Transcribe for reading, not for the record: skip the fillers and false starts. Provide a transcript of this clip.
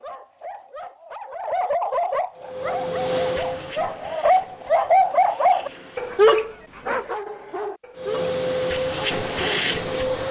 (no speech)